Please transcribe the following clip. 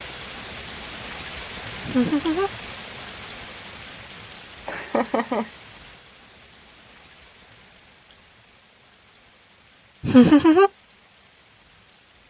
(no speech)